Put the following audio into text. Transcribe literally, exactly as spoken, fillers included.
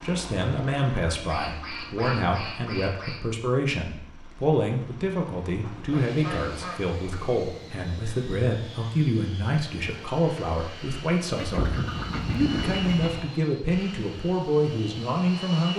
Just then a man passed by, worn out and wet with perspiration, pulling with difficulty two heavy carts filled with coal. "And with the bread, I'll give you a nice dish of cauliflower with white sauce on it. Will you be kind enough to give a penny to a poor boy who is yawning from hunger?"